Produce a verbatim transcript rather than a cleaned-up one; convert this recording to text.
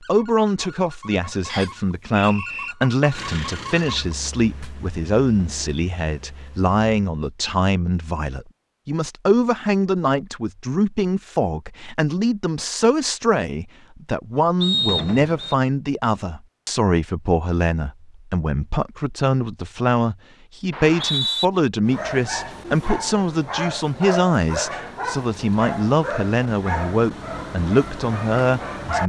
Oberon took off the ass's head from the clown and left him to finish his sleep with his own silly head lying on the thyme and violet. You must overhang the night with drooping fog and lead them so astray that one will never find the other. Sorry for poor Helena. And when Puck returned with the flower, he bade him follow Demetrius and put some of the juice on his eyes so that he might love Helena when he woke and looked on her as